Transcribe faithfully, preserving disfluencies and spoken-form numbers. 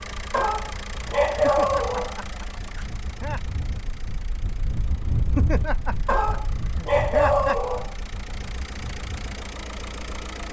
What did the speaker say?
(no speech)